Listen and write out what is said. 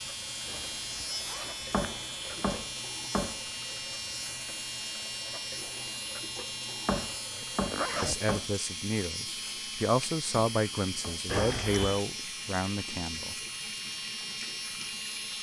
This edifice of needles. He also saw by glimpses a red halo round the candle.